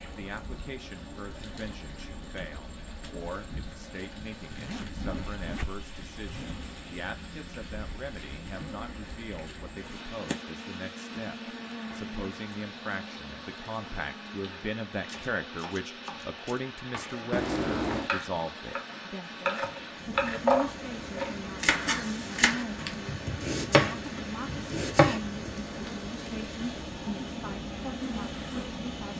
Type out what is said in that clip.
the application for its invention should fail, or if the state making it should suffer an adverse decision. The advocates of that remedy have not revealed what they proposed as the next step, supposing the infraction of the compact to have been of that character which, according to Mr. Webster, dissolved it. Therefore, if the administration cannot permanently deny the lack of democracy in this administration, in spite of democracy without